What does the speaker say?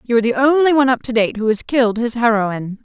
You are the only one up to date who has killed his heroine.